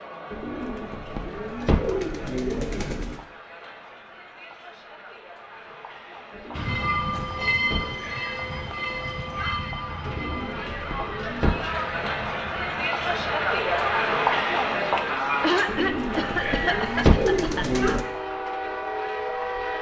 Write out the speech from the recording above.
(no speech)